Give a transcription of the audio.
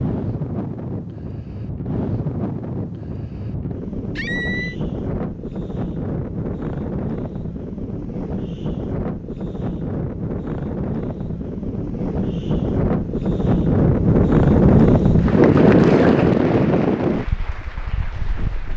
(no speech)